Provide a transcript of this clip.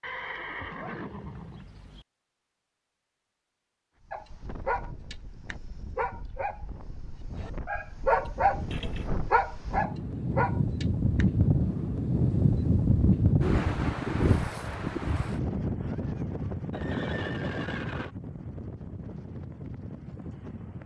(no speech)